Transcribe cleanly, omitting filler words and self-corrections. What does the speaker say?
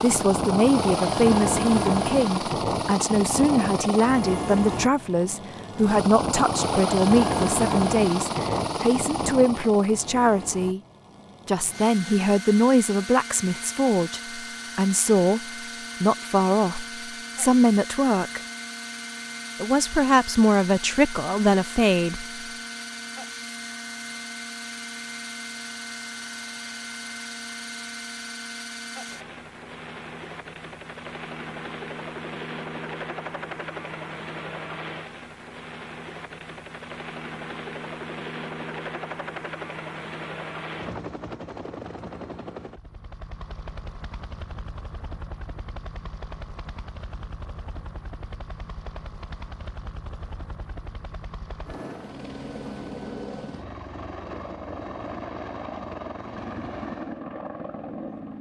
This was the navy of a famous heathen king, and no sooner had he landed than the travellers, who had not touched bread or meat for 7 days, hastened to implore his charity. Just then he heard the noise of a blacksmith's forge, and saw, not far off, some men at work. It was perhaps more of a trickle than a fade.